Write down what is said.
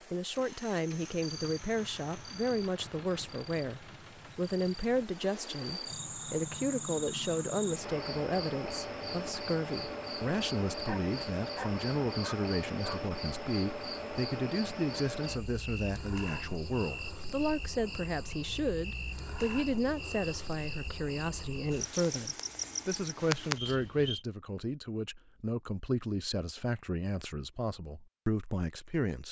In a short time he came to the repair shop, very much the worse for wear, with an impaired digestion and a cuticle that showed unmistakable evidence of scurvy. Rationalists believed that, from general consideration as to what must be, they could deduce the existence of this or that in the actual world. The Lark said perhaps he should, but he did not satisfy her curiosity any further. This is a question of the very greatest difficulty, to which no completely satisfactory answer is possible, proved by experience.